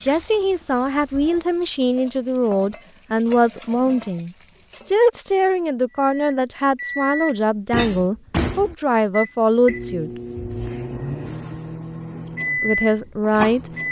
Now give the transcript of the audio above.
Jesse, he saw, had wheeled her machine into the road and was mounting. Still staring at the corner that had swallowed up Dangle, Hoopdriver followed suit. With his right